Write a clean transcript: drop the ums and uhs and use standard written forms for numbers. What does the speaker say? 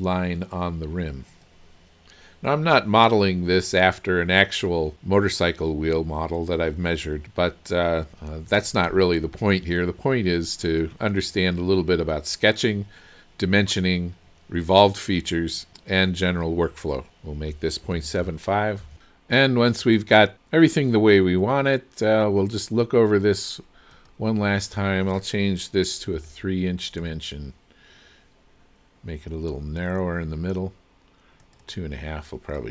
line on the rim. Now, I'm not modeling this after an actual motorcycle wheel model that I've measured, but that's not really the point here. The point is to understand a little bit about sketching, dimensioning, revolved features, and general workflow. We'll make this 0.75. And once we've got everything the way we want it, we'll just look over this one last time. I'll change this to a 3-inch dimension. Make it a little narrower in the middle. 2.5 will probably